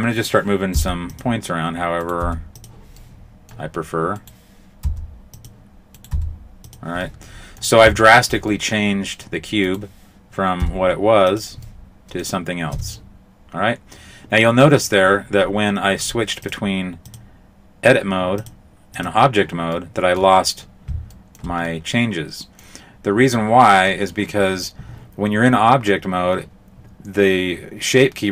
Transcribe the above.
I'm going to just start moving some points around however I prefer. Alright, so I've drastically changed the cube from what it was to something else. Alright, now you'll notice there that when I switched between edit mode and object mode that I lost my changes. The reason why is because when you're in object mode, the shape key